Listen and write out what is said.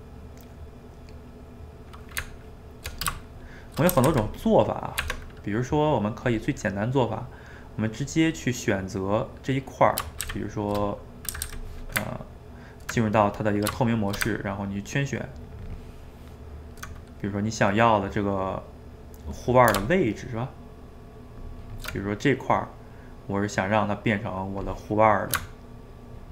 我们有很多种做法啊，比如说我们可以最简单做法，我们直接去选择这一块儿，比如说进入到它的一个透明模式，然后你圈选，比如说你想要的这个护腕的位置是吧？比如说这块儿，我是想让它变成我的护腕的。